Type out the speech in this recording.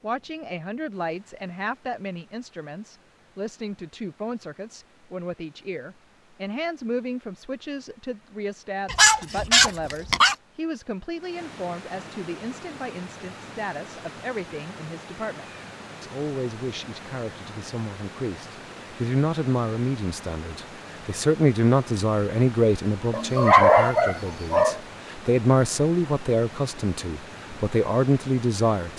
Watching 100 lights and half that many instruments, listening to 2 phone circuits, one with each ear, and hands moving from switches to rheostats to buttons and levers, he was completely informed as to the instant-by-instant status of everything in his department. Always wish each character to be somewhat increased. They do not admire a medium standard. They certainly do not desire any great and abrupt change in the character of their breeds. They admire solely what they are accustomed to, but they ardently desire